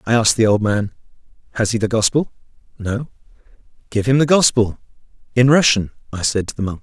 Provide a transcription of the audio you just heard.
I asked the old man, "Has he the gospel?" "No." "Give him the gospel." "In Russian," I said to the monk.